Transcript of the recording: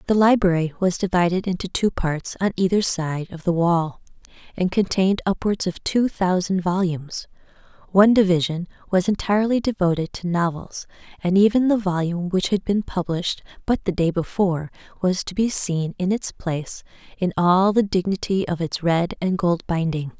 The library was divided into 2 parts on either side of the wall and contained upwards of 2,000 volumes. One division was entirely devoted to novels, and even the volume which had been published but the day before was to be seen in its place in all the dignity of its red and gold binding.